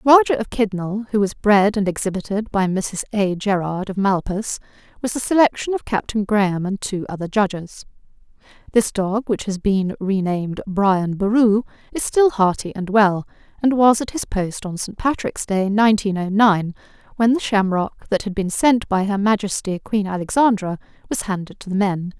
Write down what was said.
Roger of Kidnal, who was bred and exhibited by Mrs. A. Gerard of Malpas, was the selection of Captain Graham and 2 other judges. This dog, which has been renamed Brian Boru, is still hearty and well, and was at his post on St. Patrick's Day 1909, when the shamrock that had been sent by Her Majesty Queen Alexandra was handed to the men.